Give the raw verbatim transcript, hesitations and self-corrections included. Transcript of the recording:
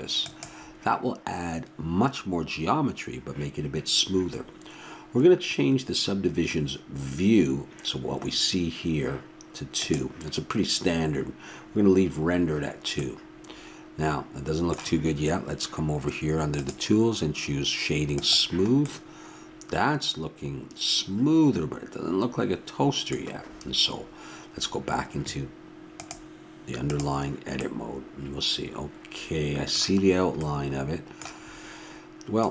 this. That will add much more geometry, but make it a bit smoother. We're going to change the subdivision's view, so what we see here, to two. That's a pretty standard. We're going to leave rendered at two. Now, that doesn't look too good yet. Let's come over here under the tools and choose shading smooth. That's looking smoother, but it doesn't look like a toaster yet. And so let's go back into the underlying edit mode and we'll see. Okay, I see the outline of it. Well,